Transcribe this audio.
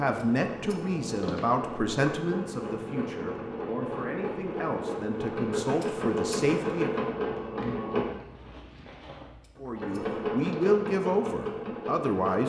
have met to reason about presentiments of the future, or for anything else than to consult for the safety of for you, we will give over. Otherwise,